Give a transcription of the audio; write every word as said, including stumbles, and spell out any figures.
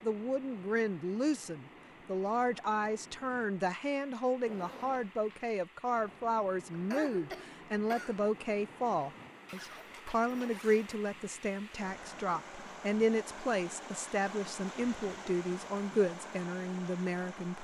The wooden grin loosened. The large eyes turned. The hand holding the hard bouquet of carved flowers moved and let the bouquet fall. Parliament agreed to let the stamp tax drop, and in its place established some import duties on goods entering the American